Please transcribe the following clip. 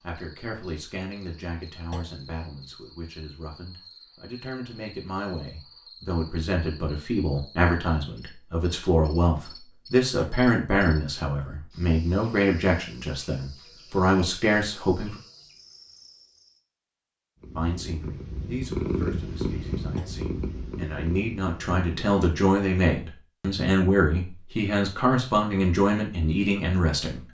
After carefully scanning the jagged towers and battlements with which it is roughened, I determined to make it my way, though it presented but a feeble advertisement of its floral wealth. This apparent barrenness, however, made no great objection just then, for I was scarce hoping for fine scenery. These were the first of the species I had seen, and I need not try to tell the joy they made. And weary, he has corresponding enjoyment in eating and resting.